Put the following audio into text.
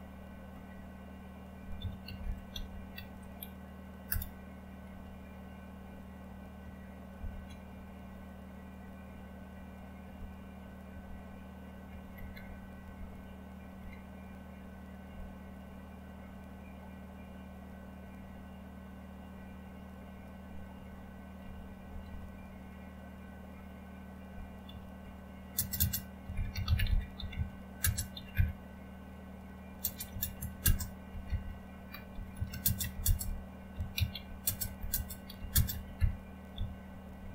(no speech)